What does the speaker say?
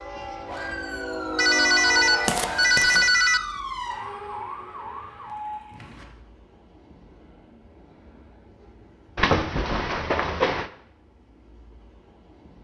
(no speech)